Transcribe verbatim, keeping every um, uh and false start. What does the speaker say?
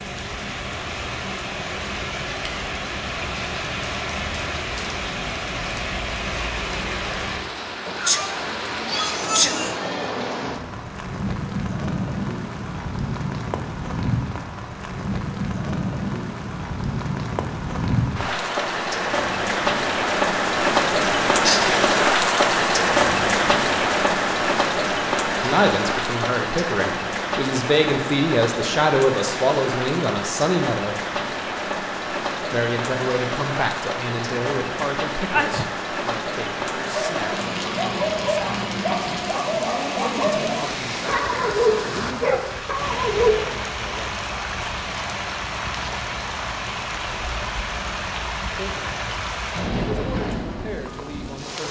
Silence between her and Pickering was as vague and fleeting as the shadow of a swallow's wing on a sunny meadow. Marion Trevor had come back to Annandale with Arthur Pickering.